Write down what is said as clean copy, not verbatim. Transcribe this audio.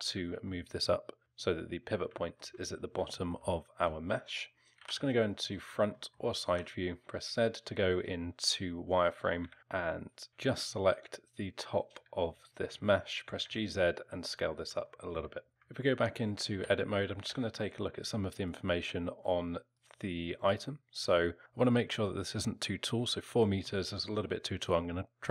to move this up so that the pivot point is at the bottom of our mesh. I'm just going to go into front or side view, press Z to go into wireframe, and just select the top of this mesh, press GZ and scale this up a little bit. If we go back into edit mode, I'm just going to take a look at some of the information on the item. So I want to make sure that this isn't too tall, so 4 meters is a little bit too tall. I'm going to